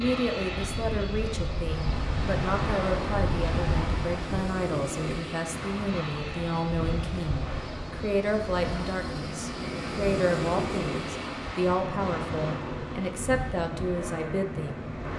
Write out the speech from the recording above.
Immediately this letter reacheth thee, but not thy reply be other than to break thine idols and confess the unity of the all-knowing King, Creator of light and darkness, Creator of all things, the all-powerful, and except thou do as I bid thee,